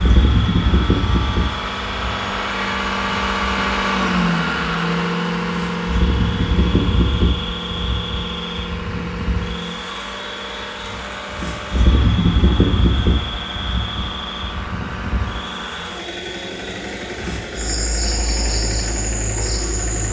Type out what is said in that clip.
(no speech)